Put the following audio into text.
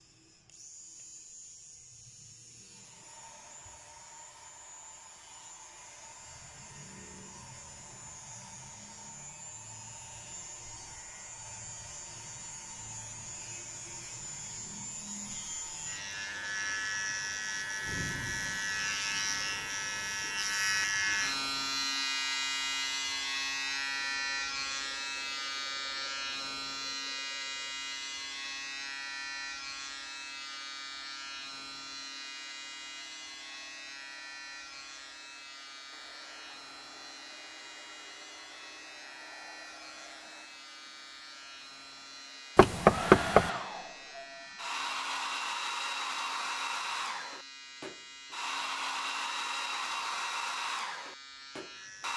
(no speech)